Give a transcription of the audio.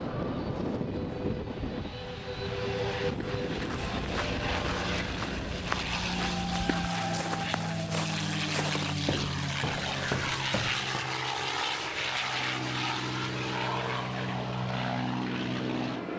(no speech)